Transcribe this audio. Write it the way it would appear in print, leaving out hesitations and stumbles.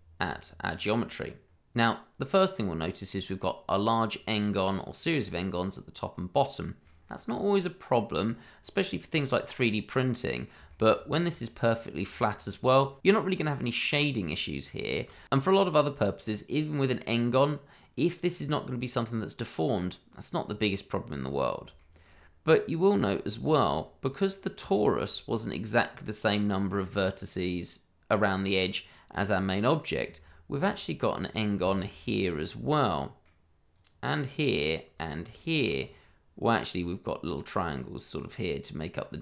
at our geometry. Now, the first thing we'll notice is we've got a large n-gon or series of n-gons at the top and bottom. That's not always a problem, especially for things like 3D printing, but when this is perfectly flat as well, you're not really going to have any shading issues here. And for a lot of other purposes, even with an n-gon, if this is not going to be something that's deformed, that's not the biggest problem in the world. But you will note as well, because the torus wasn't exactly the same number of vertices around the edge as our main object, we've actually got an n-gon here as well. And here, and here. Well, actually, we've got little triangles sort of here to make up the